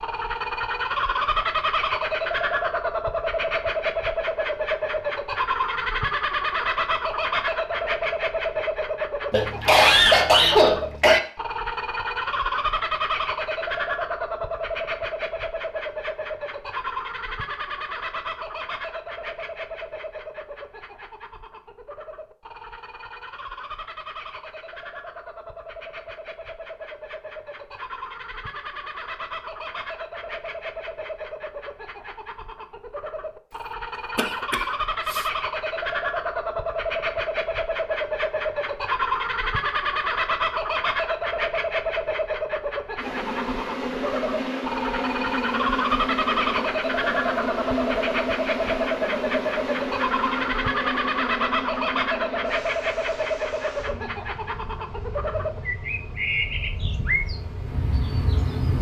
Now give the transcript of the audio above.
(no speech)